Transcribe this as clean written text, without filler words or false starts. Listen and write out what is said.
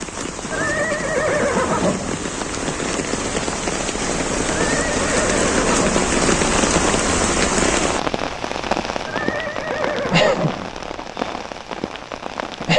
(no speech)